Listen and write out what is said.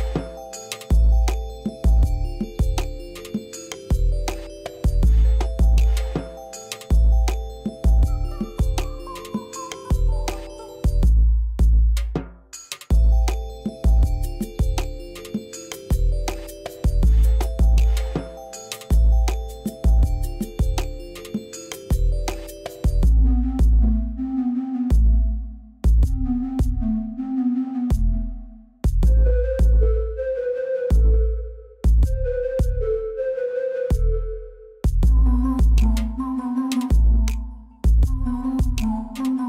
(no speech)